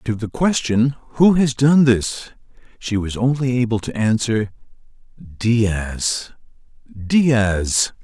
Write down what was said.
To the question, "Who has done this?" she was only able to answer, "Diaz, Diaz."